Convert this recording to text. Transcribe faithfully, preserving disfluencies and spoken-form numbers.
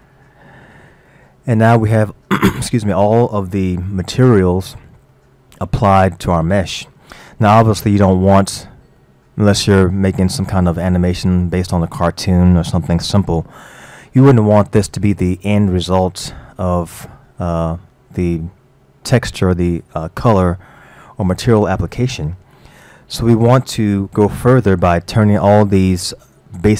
And now we have, excuse me, all of the materials applied to our mesh. Now obviously you don't want, unless you're making some kind of animation based on a cartoon or something simple, you wouldn't want this to be the end result of uh, the texture, the uh, color or material application. So we want to go further by turning all these basic